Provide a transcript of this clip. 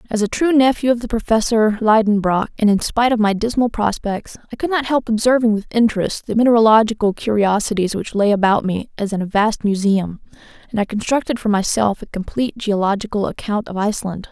As a true nephew of the Professor Leidenbrock, and in spite of my dismal prospects, I could not help observing with interest the mineralogical curiosities which lay about me as in a vast museum, and I constructed for myself a complete geological account of Iceland.